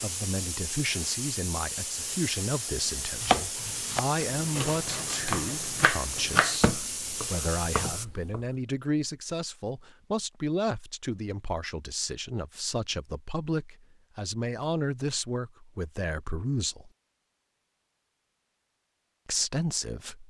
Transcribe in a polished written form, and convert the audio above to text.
of the many deficiencies in my execution of this intention, I am but too conscious. Whether I have been in any degree successful must be left to the impartial decision of such of the public as may honor this work with their perusal. Extensive